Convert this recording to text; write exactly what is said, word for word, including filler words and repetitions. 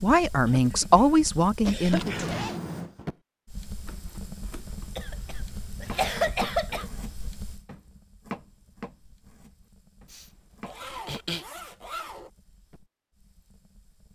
Why are minks always walking in the trash?